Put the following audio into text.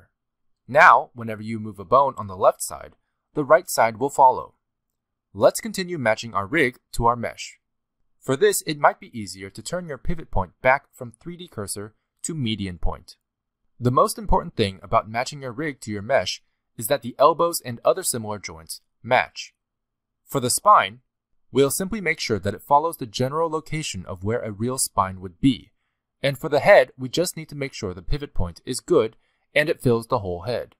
Now, whenever you move a bone on the left side, the right side will follow. Let's continue matching our rig to our mesh. For this, it might be easier to turn your pivot point back from 3D cursor to median point. The most important thing about matching your rig to your mesh is that the elbows and other similar joints match. For the spine, we'll simply make sure that it follows the general location of where a real spine would be. And for the head, we just need to make sure the pivot point is good and it fills the whole head.